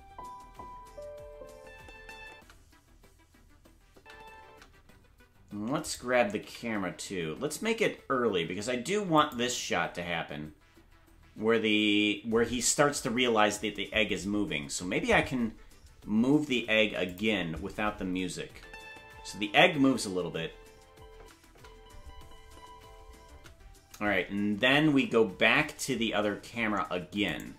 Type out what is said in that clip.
Let's grab the camera, too. Let's make it early, because I do want this shot to happen. Where he starts to realize that the egg is moving. So maybe I can move the egg again without the music. So the egg moves a little bit. Alright, and then we go back to the other camera again.